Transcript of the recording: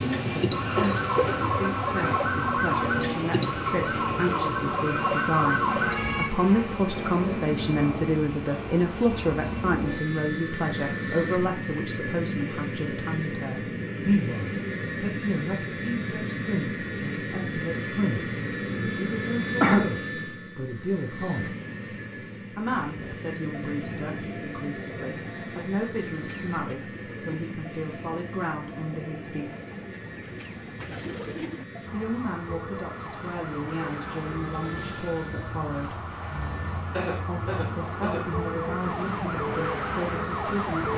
Everything felt with pleasure as she met Miss Tripp's anxiously solicitous eyes. Upon this hushed conversation entered Elizabeth, in a flutter of excitement and rosy pleasure over a letter which the postman had just handed her. "Meanwhile, take care not to eat such things as you activate printing. It either does no good, or a deal of harm." "A man," said young Brewster, conclusively, "has no business to marry till he can feel solid ground under his feet." The young man looked the doctor squarely in the eyes during the longish pause that followed. Elizabeth felt from her his eyes looking at her full but of tribute.